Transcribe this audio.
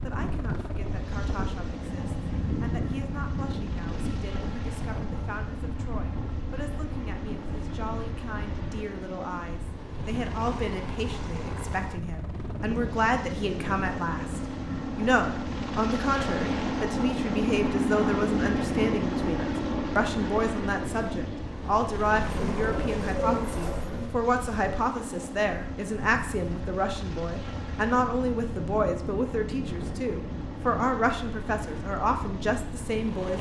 But I cannot forget that Kartashov exists, and that he is not blushing now as he did when he discovered the founders of Troy, but is looking at me with his jolly, kind, dear little eyes. They had all been impatiently expecting him, and were glad that he had come at last. No, on the contrary, but Dmitri behaved as though there was an understanding between us. Russian boys on that subject, all derived from European hypotheses, for what's a hypothesis there is an axiom with the Russian boy, and not only with the boys, but with their teachers too, for our Russian professors are often just the same boys